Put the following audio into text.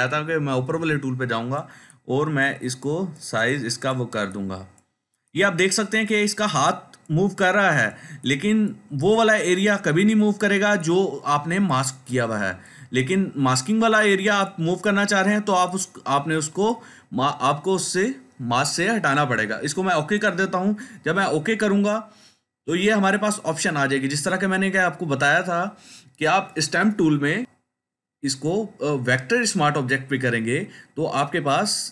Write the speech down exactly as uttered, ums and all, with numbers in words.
था कि मैं ऊपर वाले टूल पे जाऊंगा और मैं इसको साइज इसका वो कर दूंगा। ये आप देख सकते हैं कि इसका हाथ मूव कर रहा है, लेकिन वो वाला एरिया कभी नहीं मूव करेगा जो आपने मास्क किया हुआ है। लेकिन मास्किंग वाला एरिया आप मूव करना चाह रहे हैं तो आप उस आपने उसको आपको उससे मास्क से हटाना पड़ेगा। इसको मैं ओके कर देता हूँ। जब मैं ओके करूँगा तो ये हमारे पास ऑप्शन आ जाएगी, जिस तरह के मैंने क्या आपको बताया था कि आप स्टैम्प टूल में इसको वेक्टर स्मार्ट ऑब्जेक्ट पे करेंगे तो आपके पास